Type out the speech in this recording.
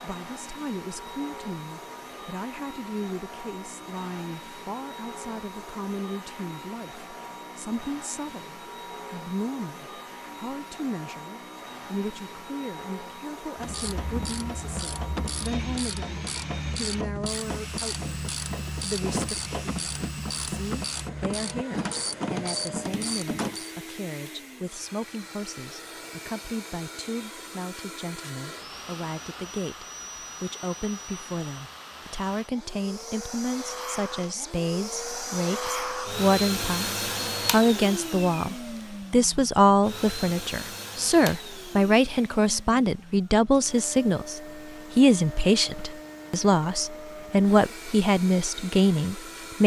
By this time it was clear to me that I had to deal with a case lying far outside of the common routine of life, something subtle, abnormal, hard to measure, in which a clear and careful estimate would be necessary. Then home again, to the narrower outlook, the restrictions. See, they are here, and at the same minute, a carriage with smoking horses, accompanied by 2 mounted gentlemen, arrived at the gate, which opened before them. The tower contained implements such as spades, rakes, watering pots, hung against the wall. This was all the furniture. "Sir, my right-hand correspondent redoubles his signals. He is impatient. His loss, and what he had missed gaining,